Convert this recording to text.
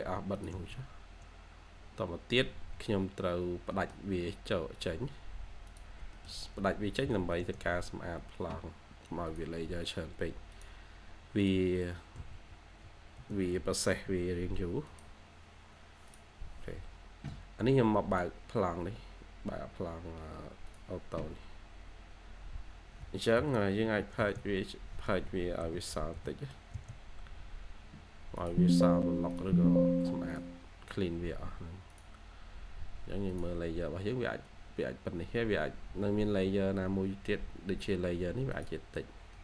bật này chứ tao một tiết khi nhom từ bạch về chợ tránh bạch vì trách làm bấy tất cả smart lòng mọi việc lấy cho trần bình vì bật xe vì riêng chủ anh ấy một bài lòng đấy bài lòng auto chẳng là những ai phải vì ở vì sao tích mọi vì sao lọc được smart clean việc giống như mở lấy giờ và những việc bật này cái việc nâng miên layer là môi tiết được chia layer ní bạn chỉ tịch